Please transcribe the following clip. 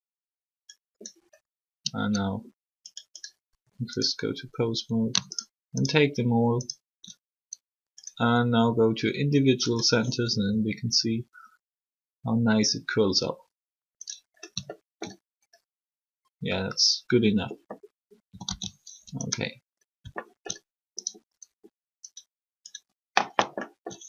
And now just go to pose mode and take them all, and now go to individual centers, and then we can see how nice it curls up. Yeah, that's good enough. Okay.